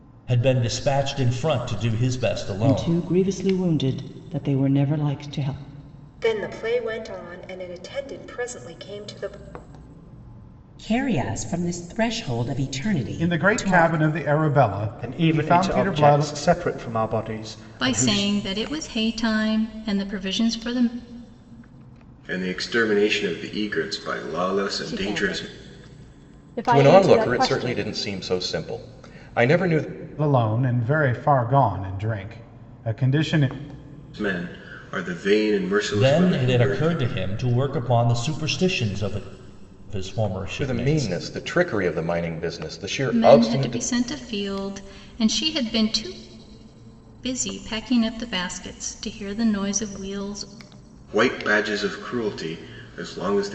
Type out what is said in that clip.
had been dispatched in front to do his best alone. And 2 grievously wounded, that they were never like to help. Then the play went on, and an attendant presently came to the... Carry us from this threshold of eternity. In the great cabin of the Arabella, and even into objects separate from our bodies. By saying that it was haytime, and the provisions for them... And the extermination of the egrets by lawless and dangerous... To an onlooker, it certainly didn't seem so simple. I never knew... Alone and very far gone in drink. A condition... Men are the vain and merciless... Then it had occurred to him to work upon the superstitions of his former shipmates. The meanness, the trickery of the mining business, the sheer obstinate... Men had to be sent afield, and she had been too busy packing up the baskets to hear the noise of wheels. White badges of cruelty, as long as